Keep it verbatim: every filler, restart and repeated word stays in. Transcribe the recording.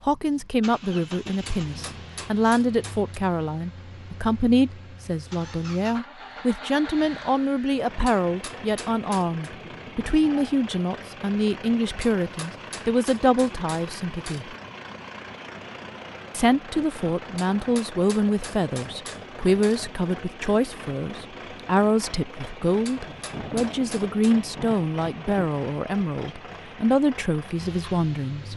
Hawkins came up the river in a pinnace and landed at Fort Caroline, accompanied, says Laudonnière, with gentlemen honourably apparelled yet unarmed. Between the Huguenots and the English Puritans there was a double tie of sympathy. Sent to the fort mantles woven with feathers, quivers covered with choice furs, arrows tipped with gold, wedges of a green stone like beryl or emerald, and other trophies of his wanderings.